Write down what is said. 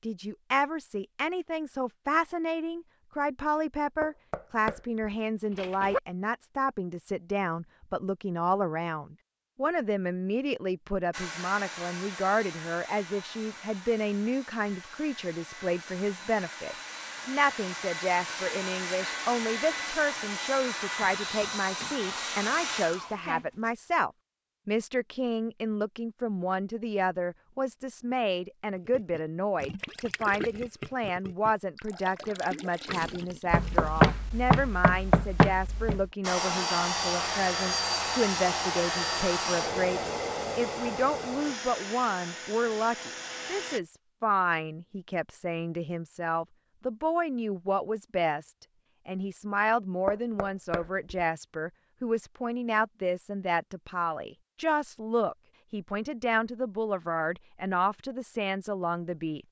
"Did you ever see anything so fascinating?" cried Polly Pepper, clasping her hands in delight and not stopping to sit down, but looking all around. One of them immediately put up his monocle and regarded her as if she had been a new kind of creature displayed for his benefit. "Nothing," said Jasper in English, "only this person chose to try to take my seat, and I chose to have it myself." Mr. King, in looking from one to the other, was dismayed and a good bit annoyed to find that his plan wasn't productive of much happiness after all. "Never mind," said Jasper, looking over his armful of presents to investigate his paper of grapes. "If we don't lose but one, we're lucky. This is fine," he kept saying to himself. The boy knew what was best, and he smiled more than once over at Jasper, who was pointing out this and that to Polly. "Just look!" He pointed down to the boulevard and off to the sands along the beach.